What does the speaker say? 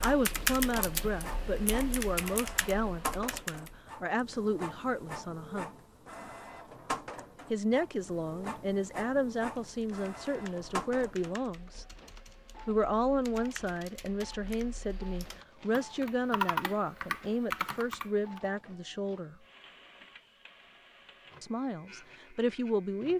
I was plumb out of breath, but men who are most gallant elsewhere are absolutely heartless on a hunt. His neck is long, and his Adam's apple seems uncertain as to where it belongs. We were all on one side, and Mr. Haynes said to me, "Rest your gun on that rock and aim at the first rib back of the shoulder." Smiles, but if you will believe